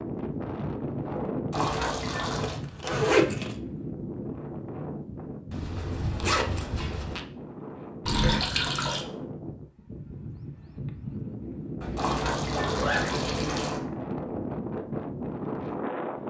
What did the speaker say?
(no speech)